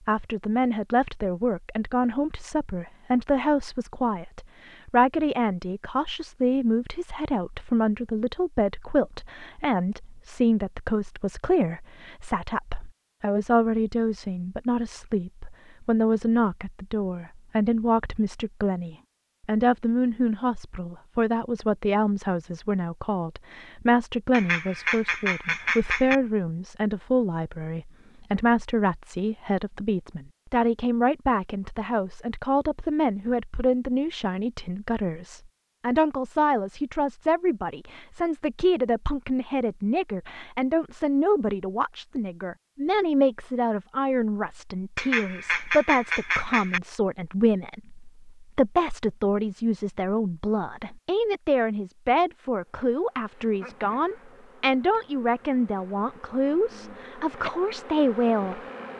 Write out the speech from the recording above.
After the men had left their work and gone home to supper, and the house was quiet, Raggedy Andy cautiously moved his head out from under the little bed quilt and, seeing that the coast was clear, sat up. I was already dozing, but not asleep, when there was a knock at the door, and in walked Mr. Glennie. And of the Moonhoon Hospital, for that was what the almshouses were now called, Master Glennie was first warden, with spare rooms and a full library, and Master Ratsey head of the bedesmen. Daddy came right back into the house and called up the men who had put in the new shiny tin gutters. And Uncle Silas, he trusts everybody, sends the key to the pumpkin-headed nigger, and don't send nobody to watch the nigger. Manny makes it out of iron rust and tears, but that's the common sort and women. The best authorities uses their own blood. Ain't it there in his bed for a clue after he's gone? And don't you reckon they'll want clues? Of course they will.